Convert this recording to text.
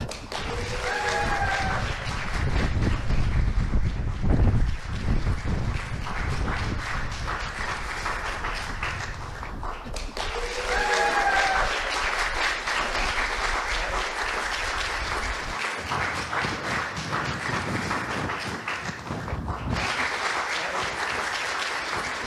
(no speech)